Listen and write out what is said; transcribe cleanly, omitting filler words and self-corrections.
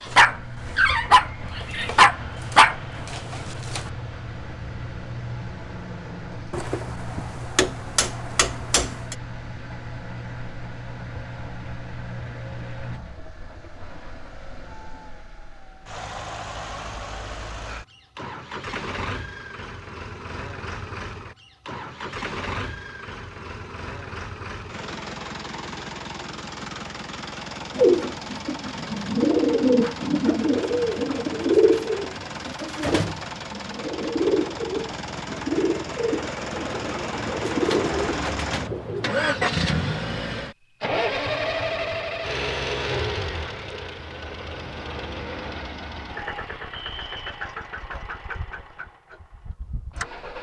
(no speech)